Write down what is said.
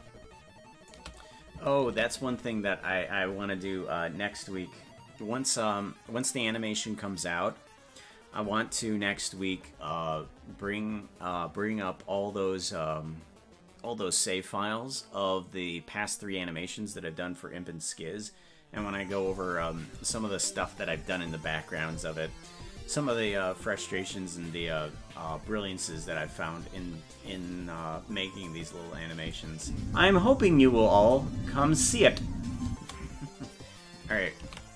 Oh, that's one thing that I want to do next week. Once the animation comes out, I want to next week bring up all those save files of the past 3 animations that I've done for Imp and Skizz, and when I go over some of the stuff that I've done in the backgrounds of it, some of the frustrations and the brilliances that I've found in making these little animations. I'm hoping you will all come see it. Alright,